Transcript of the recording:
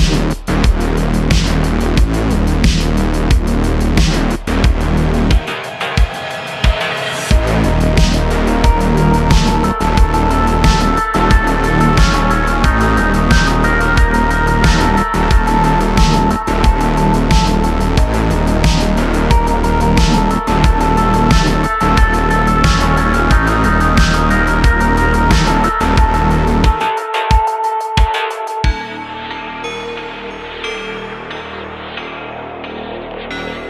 (no speech)